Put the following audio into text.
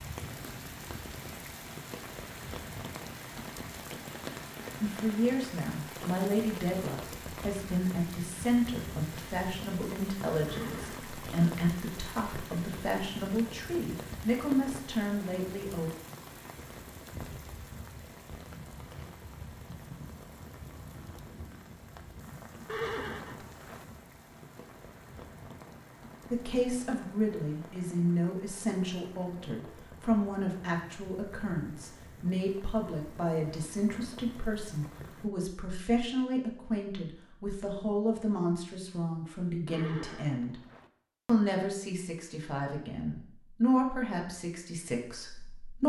For years now, My Lady Dedlock has been at the center of fashionable intelligence and at the top of the fashionable tree. Michaelmas term lately over. The case of Ridley is in no essential altered from one of actual occurrence, made public by a disinterested person who was professionally acquainted with the whole of the monstrous wrong from beginning to end. We'll never see 65 again, nor perhaps 66,